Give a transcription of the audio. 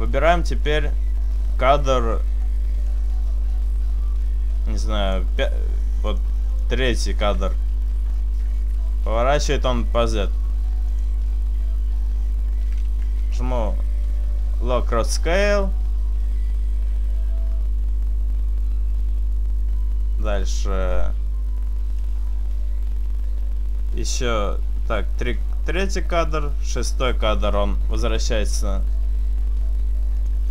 Выбираем теперь кадр, не знаю, вот третий кадр. Поворачивает он по Z. Жму Lock Cross Scale. Дальше еще так, третий кадр, 6-й кадр, он возвращается